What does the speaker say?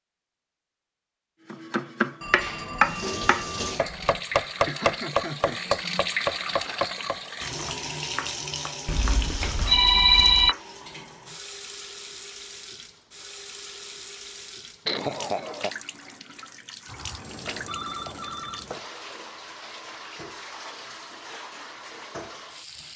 (no speech)